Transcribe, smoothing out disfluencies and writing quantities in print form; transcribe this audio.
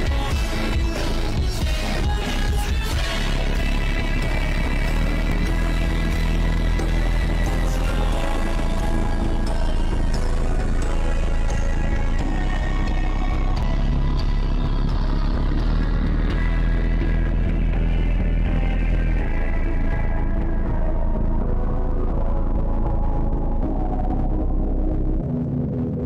(no speech)